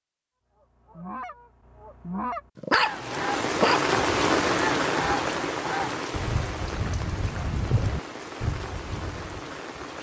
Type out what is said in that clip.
(no speech)